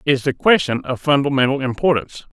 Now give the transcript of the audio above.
is the question of fundamental importance.